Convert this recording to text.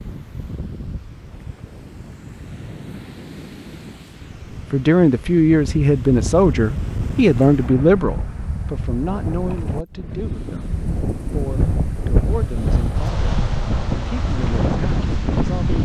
For during the few years he had been a soldier, he had learned to be liberal, but from not knowing what to do with them, or to hoard them as he thought, keeping them in his house, was all being